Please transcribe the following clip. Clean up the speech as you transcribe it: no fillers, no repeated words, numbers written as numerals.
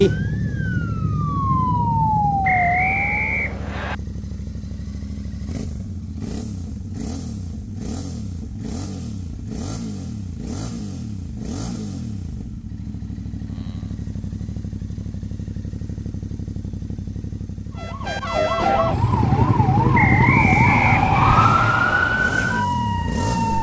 (no speech)